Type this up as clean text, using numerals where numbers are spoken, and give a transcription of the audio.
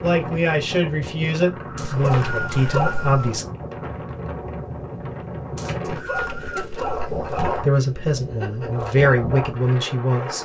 Likely I should refuse it. I want to repeat it, obviously. There was a peasant woman, a very wicked woman she was.